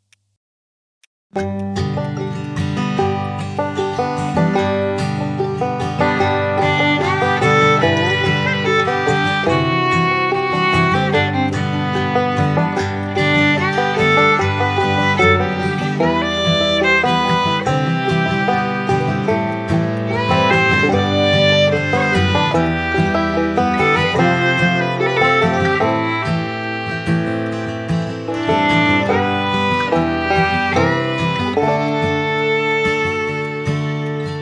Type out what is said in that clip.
(no speech)